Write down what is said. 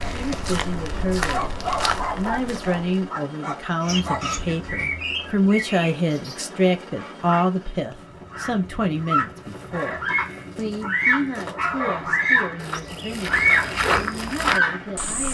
I was digging with her, and I was running over the columns of the paper from which I had extracted all the pith some 20 minutes before. We do not tour here in the vineyard. Remember that I